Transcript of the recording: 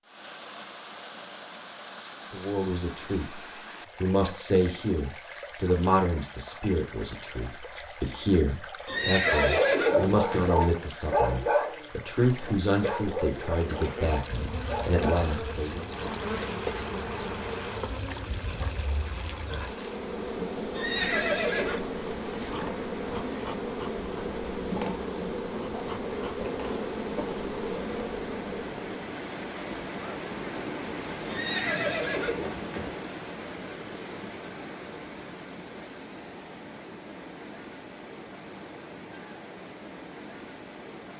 The world was a truth. We must say here, to the moderns the spirit was a truth. But here, as there, we must not omit the sublime, a truth whose untruth they tried to get back, and at last they did.